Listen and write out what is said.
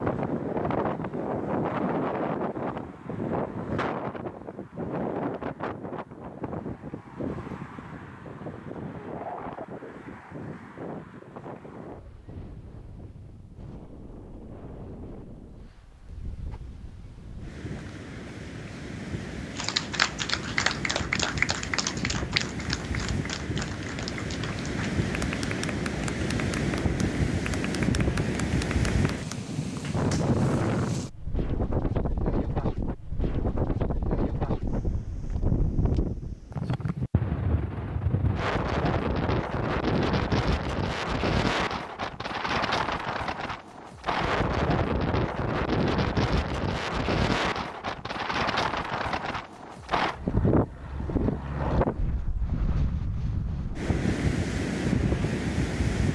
(no speech)